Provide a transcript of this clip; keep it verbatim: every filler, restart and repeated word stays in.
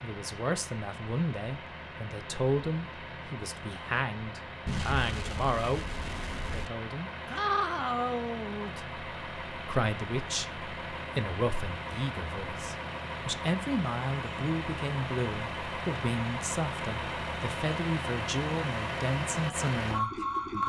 It was worse than that one day when they told him he was to be hanged. Hanged tomorrow, they told him. Out! Cried the witch in a rough and eager voice. But every mile the blue became bluer, the wind softer, the feathery verdure more dense and summer-like.